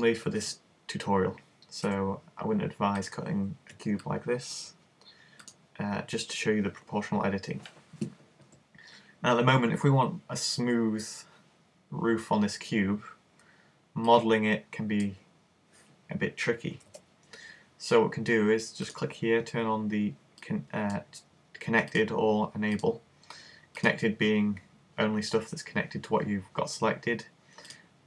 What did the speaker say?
made for this tutorial, so I wouldn't advise cutting a cube like this, just to show you the proportional editing. Now at the moment, if we want a smooth roof on this cube, modelling it can be a bit tricky. So what we can do is just click here, turn on the connected or enable. Connected being only stuff that's connected to what you've got selected,